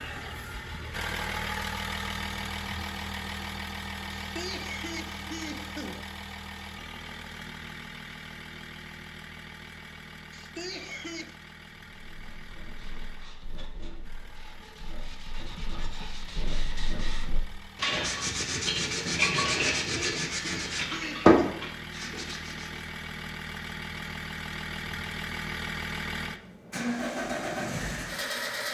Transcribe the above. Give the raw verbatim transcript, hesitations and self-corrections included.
(no speech)